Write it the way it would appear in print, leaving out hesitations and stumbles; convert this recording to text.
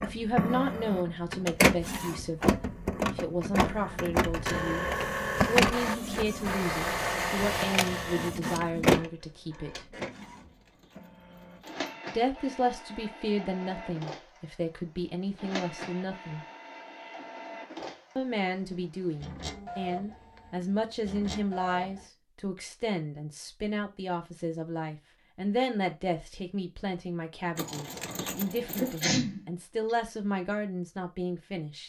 If you have not known how to make the best use of it, if it was unprofitable to you, what need you care to lose it? To what end would you desire longer to keep it? Death is less to be feared than nothing, if there could be anything less than nothing. A man to be doing, and, as much as in him lies, to extend and spin out the offices of life, and then let death take me planting my cabbages, indifferent to him, and still less of my gardens not being finished.